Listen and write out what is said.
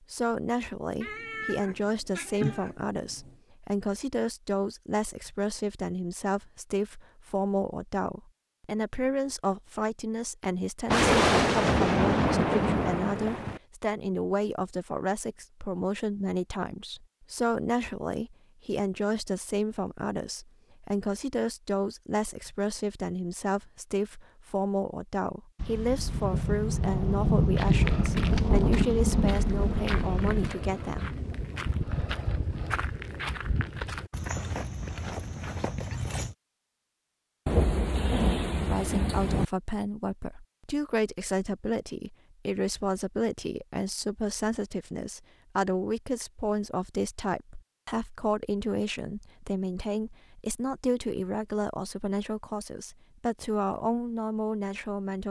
So naturally, he enjoys the same from others, and considers those less expressive than himself stiff, formal, or dull. An appearance of flightiness and his tendency to hop from one extreme to another stand in the way of the thoracic's promotion many times. So naturally, he enjoys the same from others, and considers those less expressive than himself stiff, formal, or dull. He lives for thrills and novel reactions, and usually spares no pain or money to get them. Rising out of a pen wiper. Too great excitability, irresponsibility, and supersensitiveness are the weakest points of this type. Half-chord intuition, they maintain, is not due to irregular or supernatural causes, but to our own normal natural mental